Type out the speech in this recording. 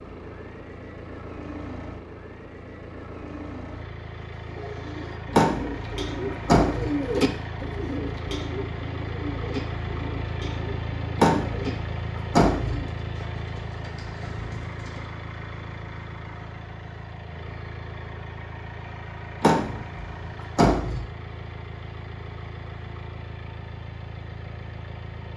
(no speech)